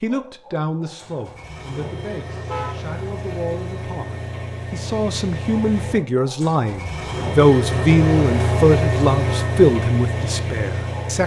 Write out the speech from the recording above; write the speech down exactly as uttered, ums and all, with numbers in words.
He looked down the slope, and at the base, shadow of the wall of the park, he saw some human figures lying. Those venal and furtive loves filled him with despair.